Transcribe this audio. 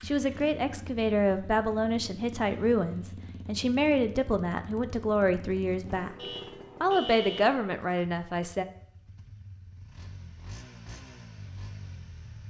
She was a great excavator of Babylonish and Hittite ruins, and she married a diplomat who went to glory 3 years back. I'll obey the government right enough, I said.